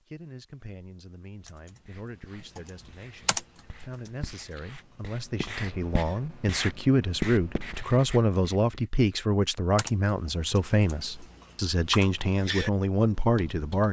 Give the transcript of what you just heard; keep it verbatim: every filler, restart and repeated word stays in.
Kit and his companions in the meantime, in order to reach their destination, found it necessary, unless they should take a long and circuitous route, to cross one of those lofty peaks for which the Rocky Mountains are so famous. The horses had changed hands with only one party to the bargain.